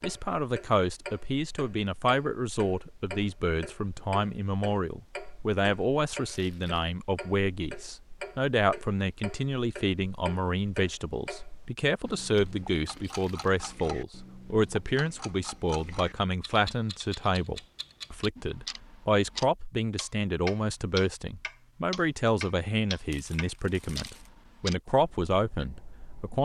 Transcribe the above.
This part of the coast appears to have been a favourite resort of these birds from time immemorial, where they have always received the name of weregeese, no doubt from their continually feeding on marine vegetables. Be careful to serve the goose before the breast falls, or its appearance will be spoiled by coming flattened to table, afflicted by his crop being distended almost to bursting. Mowbray tells of a hen of his in this predicament. When the crop was opened,